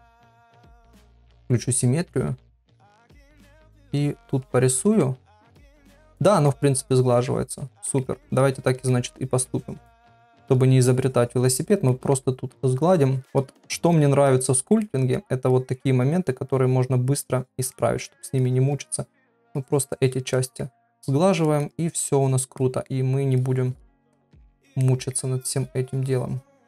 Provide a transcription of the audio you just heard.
Включу симметрию. И тут порисую. Да, оно в принципе сглаживается. Супер. Давайте так и значит и поступим. Чтобы не изобретать велосипед, мы просто тут сгладим. Вот что мне нравится в скульптинге, это вот такие моменты, которые можно быстро исправить, чтобы с ними не мучиться. Мы просто эти части сглаживаем, и все у нас круто. И мы не будем мучиться над всем этим делом.